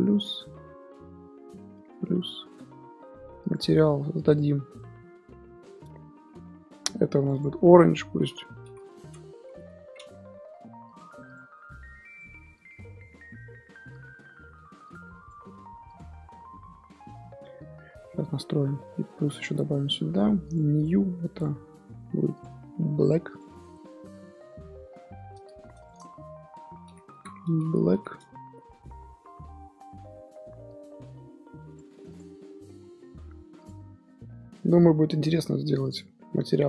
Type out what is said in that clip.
Плюс. Материал сдадим. Это у нас будет orange пусть. Сейчас настроим. И плюс еще добавим сюда. New. Это будет black. Думаю, будет интересно сделать материал